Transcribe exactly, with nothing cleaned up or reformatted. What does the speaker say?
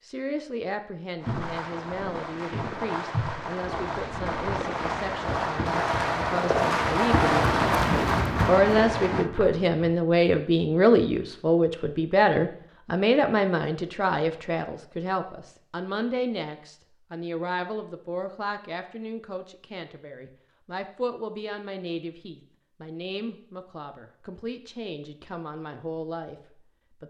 seriously apprehending that his malady would increase unless we put some innocent deception on him and caused him to believe in it, or unless we could put him in the way of being really useful, which would be better, I made up my mind to try if Traddles could help us. On Monday next, on the arrival of the four o'clock afternoon coach at Canterbury, my foot will be on my native heath. My name, Maclobber. Complete change had come on my whole life.